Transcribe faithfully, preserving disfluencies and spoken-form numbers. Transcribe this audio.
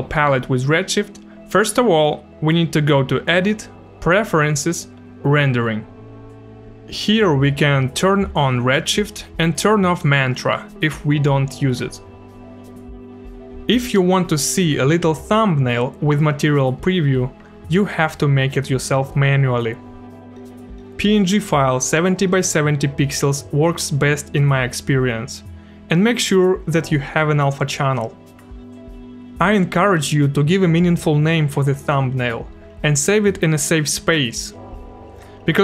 palette with Redshift, first of all, we need to go to Edit, Preferences, Rendering. Here we can turn on Redshift and turn off Mantra if we don't use it. If you want to see a little thumbnail with material preview, you have to make it yourself manually. P N G file seventy by seventy pixels works best in my experience, and make sure that you have an alpha channel. I encourage you to give a meaningful name for the thumbnail and save it in a safe space.